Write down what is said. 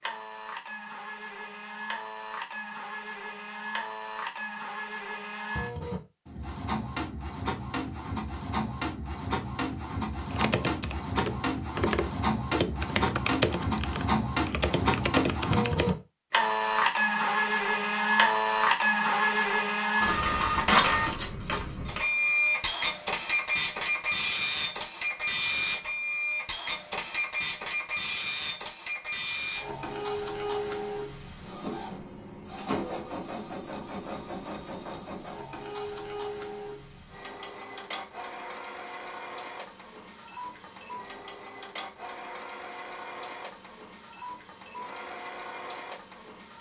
(no speech)